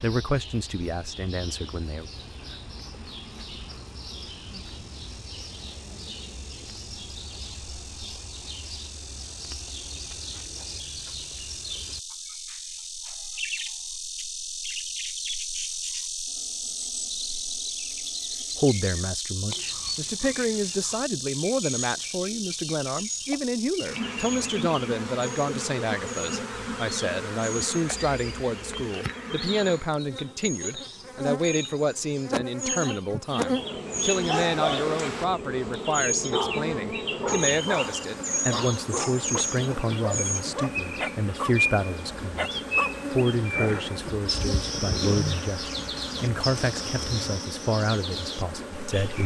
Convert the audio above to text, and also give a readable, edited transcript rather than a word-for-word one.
There were questions to be asked and answered when they... Hold there, Master Much. Mr. Pickering is decidedly more than a match for you, Mr. Glenarm, even in humor. Tell Mr. Donovan that I've gone to St. Agatha's, I said, and I was soon striding toward the school. The piano pounding continued, and I waited for what seemed an interminable time. Killing a man on your own property requires some explaining. You may have noticed it. At once the forester sprang upon Robin in Stuteley, and the fierce battle was commenced. Ford encouraged his foresters by word and gesture, and Carfax kept himself as far out of it as possible.